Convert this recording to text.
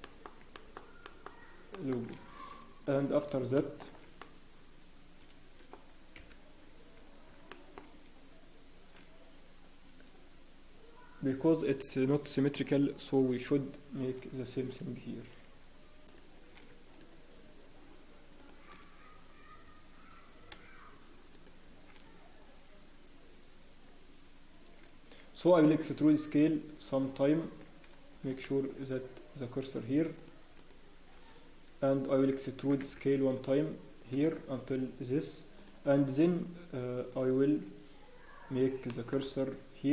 logo, and after that because it's not symmetrical, so we should make the same thing here. So I will extrude scale sometime, make sure that the cursor here, and I will extrude scale one time here until this, and then I will make the cursor here.